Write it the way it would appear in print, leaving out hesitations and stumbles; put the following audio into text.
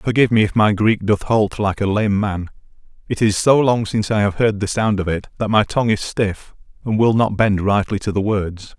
Forgive me if my Greek doth halt like a lame man. It is so long since I have heard the sound of it that my tongue is stiff, and will not bend rightly to the words.